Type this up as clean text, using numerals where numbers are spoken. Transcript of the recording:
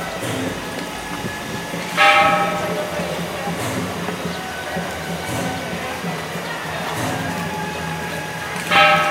(no speech)